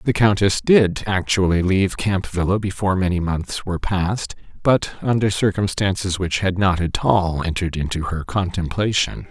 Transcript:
The Countess did actually leave Camp Villa before many months were past, but under circumstances which had not at all entered into her contemplation.